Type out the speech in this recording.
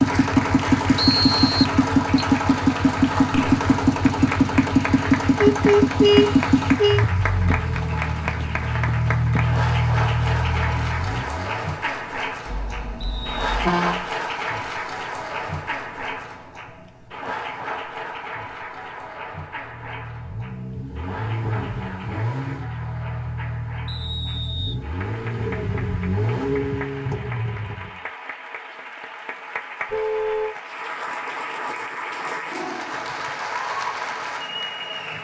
(no speech)